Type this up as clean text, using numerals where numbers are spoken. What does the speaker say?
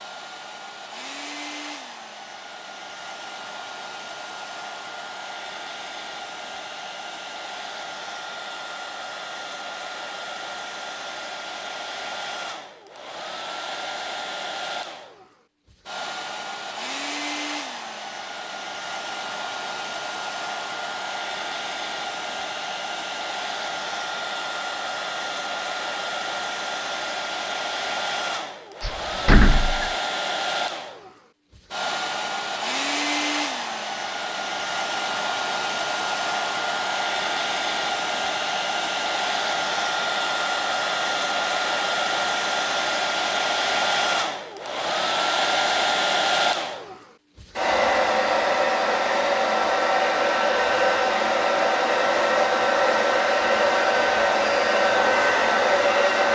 (no speech)